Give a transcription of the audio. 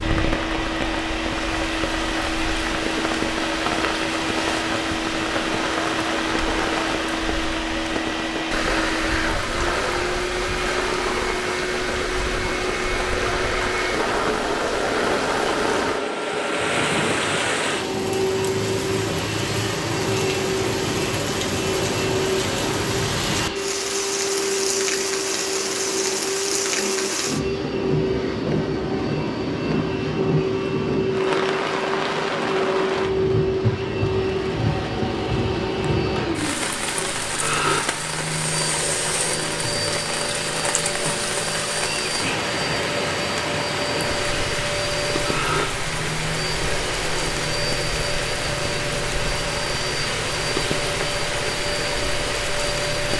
(no speech)